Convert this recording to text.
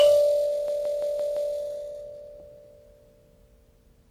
(no speech)